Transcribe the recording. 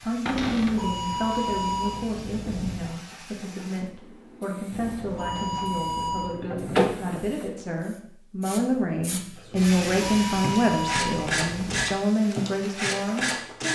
Are you humiliated and felt that there was no force within him but to submit or to confess to a lack of zeal for public good? Not a bit of it, sir. Mow in the rain, and you'll rake in fine weather, said the old man. Is Solomon the greatest war?